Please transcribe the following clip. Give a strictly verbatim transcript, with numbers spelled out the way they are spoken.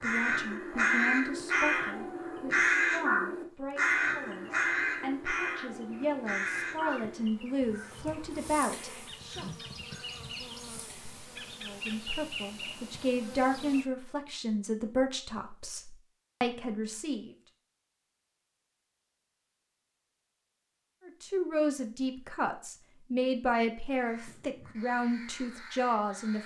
The water began to sparkle with strong, bright colors, and patches of yellow, scarlet, and blue floated about, gold and purple, which gave darkened reflections of the birch tops Ike had received. There were two rows of deep cuts, made by a pair of thick, round-toothed jaws in the